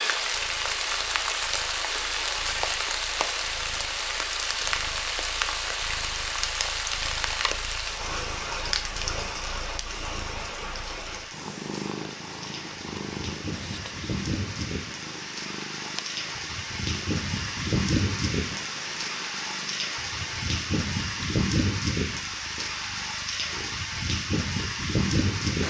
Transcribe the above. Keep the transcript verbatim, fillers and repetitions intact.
(no speech)